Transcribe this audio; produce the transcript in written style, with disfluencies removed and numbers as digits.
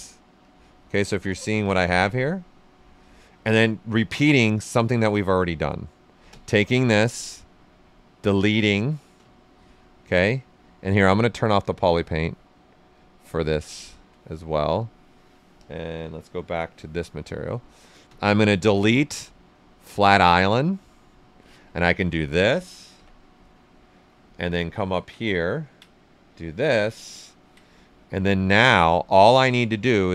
Okay, so if you're seeing what I have here, and then repeating something that we've already done. Taking this, deleting, okay, and here I'm going to turn off the poly paint for this as well. And let's go back to this material. I'm going to delete Flat Island, and I can do this, and then come up here, do this, and then now all I need to do